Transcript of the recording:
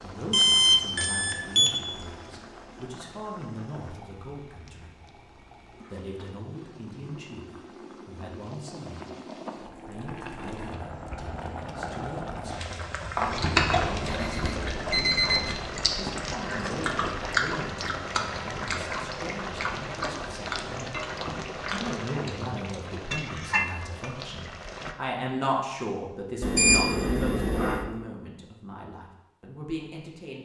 Those guys in the land of the Ocean, which is far in the north of the cold country, there lived an old Indian chief who had one son named I am not sure that this was not the most powerful moment of my life, but we're being entertained